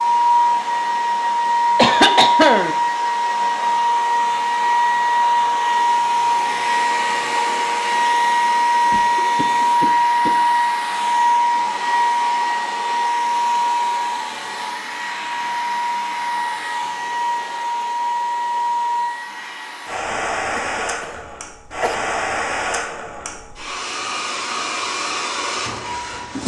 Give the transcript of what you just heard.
(no speech)